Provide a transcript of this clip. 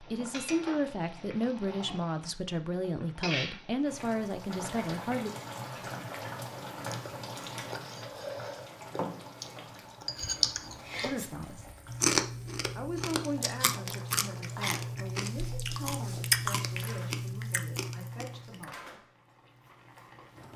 It is a singular fact that no British moths which are brilliantly colored, and as far as I can discover, hardly... What is that? I was not going to ask on such a thing like that, but when Mrs. Collins was the wish to look at it, I fetched them up.